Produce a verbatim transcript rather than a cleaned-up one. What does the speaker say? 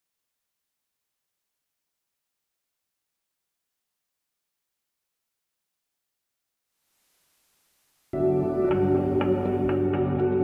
(no speech)